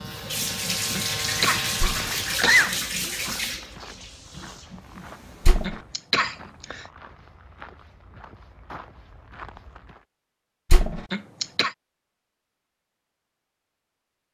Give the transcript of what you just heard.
(no speech)